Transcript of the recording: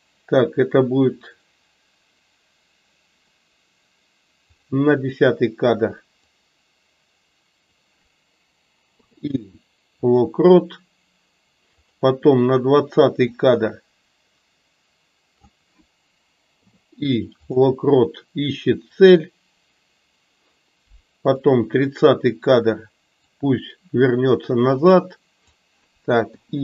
Так, это будет на 10-й кадр. И локрот. Потом на 20-й кадр. И локрот ищет цель. Потом 30-й кадр. Пусть вернется назад. Так, и